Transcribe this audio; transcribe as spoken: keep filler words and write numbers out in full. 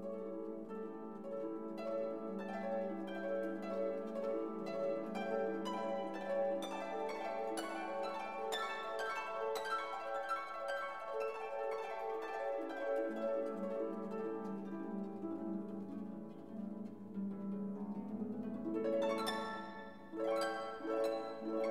(no speech)